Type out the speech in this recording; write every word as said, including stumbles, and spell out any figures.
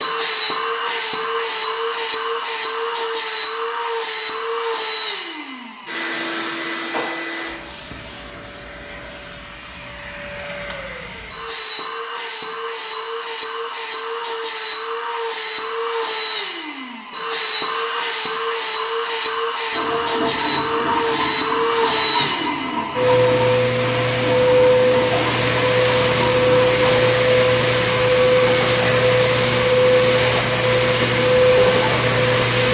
(no speech)